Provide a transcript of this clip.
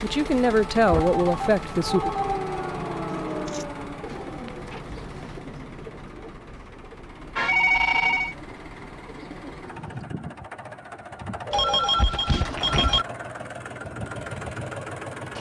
But you can never tell what will affect the super...